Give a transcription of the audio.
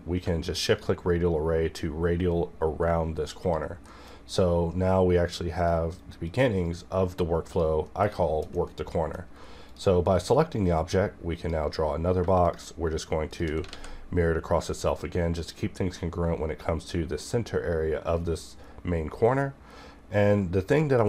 we can just shift click radial array to radial around this corner. So now we actually have the beginnings of the workflow I call work the corner. So by selecting the object, we can now draw another box. We're just going to mirror it across itself again, just to keep things congruent when it comes to the center area of this main corner. And the thing that I